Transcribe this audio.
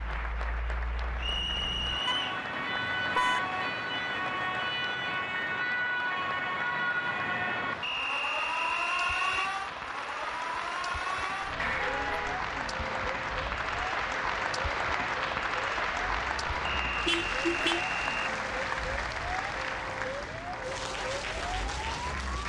(no speech)